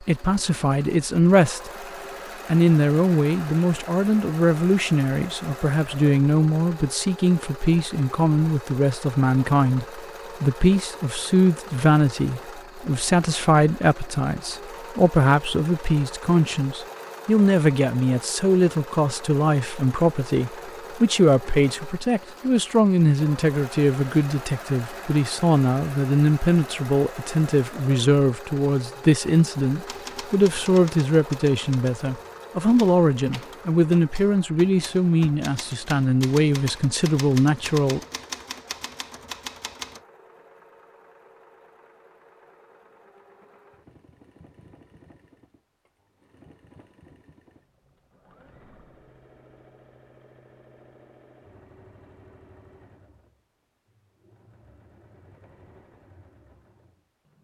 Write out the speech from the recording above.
It pacified its unrest, and in their own way, the most ardent of revolutionaries are perhaps doing no more but seeking for peace in common with the rest of mankind. The peace of soothed vanity, of satisfied appetites, or perhaps of appeased conscience. You'll never get me at so little cost to life and property, which you are paid to protect. He was strong in his integrity of a good detective, but he saw now that an impenetrable, attentive reserve towards this incident would have served his reputation better. Of humble origin, and with an appearance really so mean as to stand in the way of his considerable natural